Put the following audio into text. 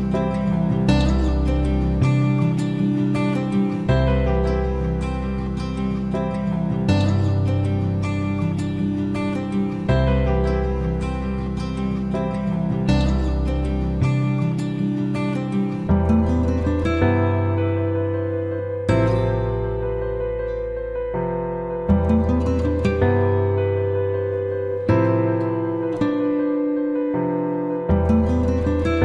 (no speech)